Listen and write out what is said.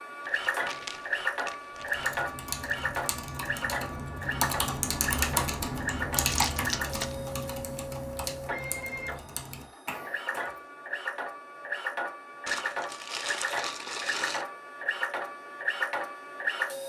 (no speech)